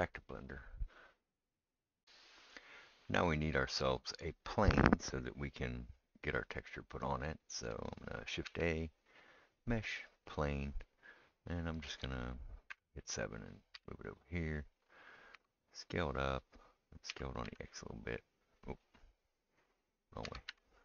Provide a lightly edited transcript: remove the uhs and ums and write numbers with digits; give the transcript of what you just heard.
Back to Blender. Now we need ourselves a plane so that we can get our texture put on it. So I'm going to Shift A, Mesh, Plane, and I'm just going to hit 7 and move it over here. Scale it up, scale it on the X a little bit. Oh, wrong way.